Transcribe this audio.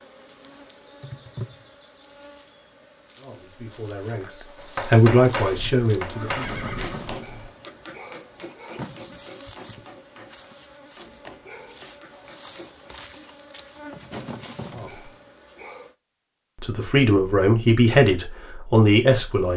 Before their ranks, and would likewise show him to the people. To the freedom of Rome, he beheaded on the Esquiline